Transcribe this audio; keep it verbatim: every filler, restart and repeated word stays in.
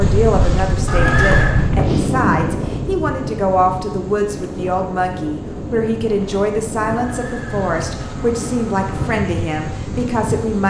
ordeal of another steak dinner, and besides, he wanted to go off to the woods with the old monkey, where he could enjoy the silence of the forest, which seemed like a friend to him because it reminded